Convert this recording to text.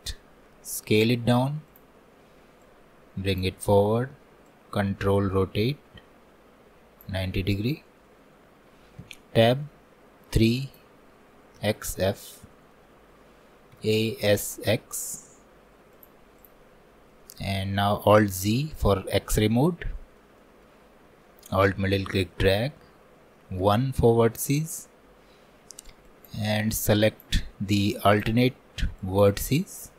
scale it down, bring it forward, control rotate 90 degree, tab 3XF ASX, and now Alt Z for X-ray mode, Alt middle click drag 1 for vertices and select the alternate vertices